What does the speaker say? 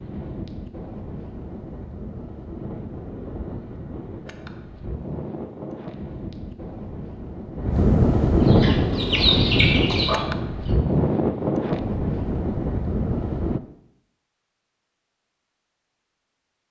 (no speech)